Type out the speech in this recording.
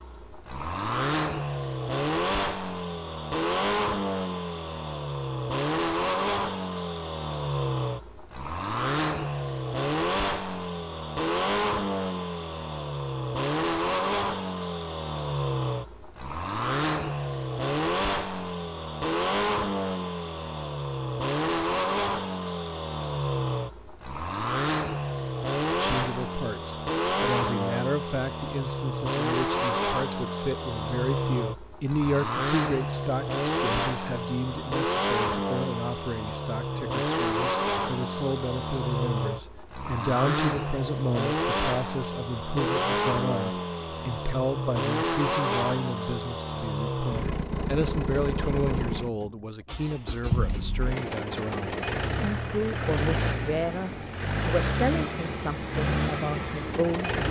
Instances in which these parts would fit were very few. In New York, the two great stock exchanges have deemed it necessary to own and operate a stock ticker service for the sole benefit of their members, and down to the present moment, the process of improvement has gone on, impelled by the increasing volume of business to be reported. Edison, barely 21 years old, was a keen observer of the stirring events around him. Simply or little Vera was telling her something about her own